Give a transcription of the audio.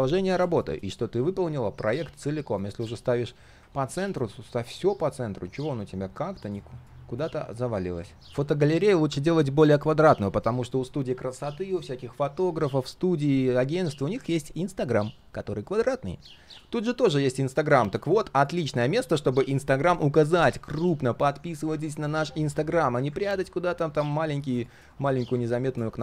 Положение работы, и что ты выполнила проект целиком. Если уже ставишь по центру, то ставь все по центру. Чего он у тебя как-то куда-то завалилось. Фотогалерею лучше делать более квадратную, потому что у студии красоты, у всяких фотографов, студий, агентств, у них есть Инстаграм, который квадратный. Тут же тоже есть Инстаграм. Так вот, отличное место, чтобы Инстаграм указать крупно. Подписывайтесь на наш Инстаграм, а не прятать куда-то там маленькую незаметную кнопку.